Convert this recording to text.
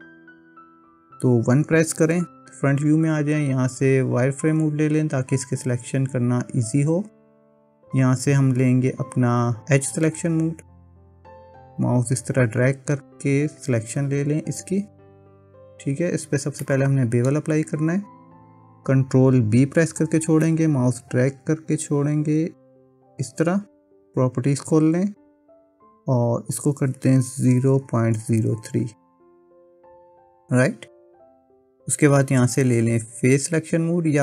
तो 1 प्रेस करें, front view में आ जाएं, यहाँ से वायर फ्रेम मोड ले लें ताकि इसके सिलेक्शन करना इजी हो। यहाँ से हम लेंगे अपना एज सिलेक्शन मोड, माउस इस तरह ड्रैग करके सिलेक्शन ले लें इसकी, ठीक है। इस पर सबसे पहले हमने बेवल अप्लाई करना है, कंट्रोल B प्रेस करके छोड़ेंगे, माउस ड्रैग करके छोड़ेंगे इस तरह, प्रॉपर्टीज़ खोल लें और इसको करते हैं 0.03, राइट। उसके बाद यहाँ से ले लें फेस सिलेक्शन मोड, या